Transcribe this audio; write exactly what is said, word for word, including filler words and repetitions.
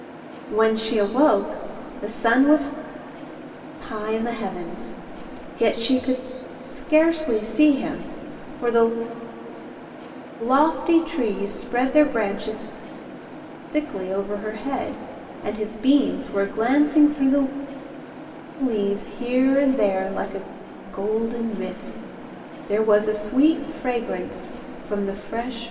When she awoke, the sun was high in the heavens, yet she could scarcely see him, for the lofty trees spread their branches thickly over her head, and his beams were glancing through the leaves here and there like a golden mist. There was a sweet fragrance from the fresh